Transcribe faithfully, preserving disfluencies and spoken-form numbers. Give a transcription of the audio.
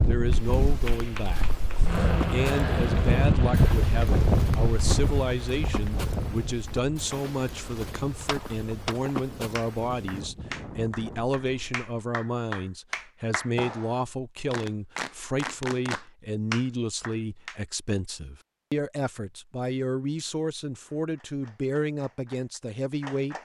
There is no going back. And as bad luck would have it, our civilization, which has done so much for the comfort and adornment of our bodies and the elevation of our minds, has made lawful killing frightfully and needlessly expensive. Your efforts, by your resource and fortitude bearing up against the heavy weight